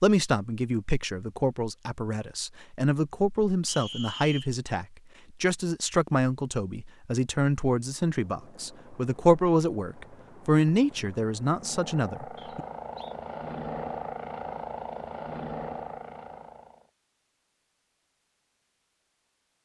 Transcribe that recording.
Let me stop and give you a picture of the corporal's apparatus, and of the corporal himself in the height of his attack, just as it struck my Uncle Toby as he turned towards the sentry box, where the corporal was at work, for in nature there is not such another.